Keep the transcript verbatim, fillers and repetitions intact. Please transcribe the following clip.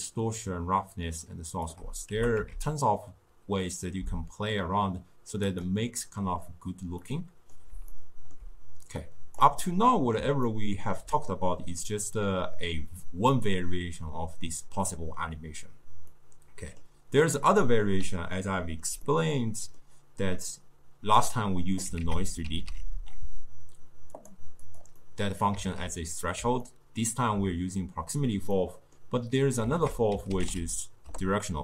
distortion, roughness, and so on and so forth. There are tons of ways that you can play around so that it makes kind of good looking. Okay, up to now, whatever we have talked about is just uh, a one variation of this possible animation. Okay, there's other variation, as I've explained that last time we used the noise three D. That function as a threshold. This time we're using proximity fold, but there's another fold which is directional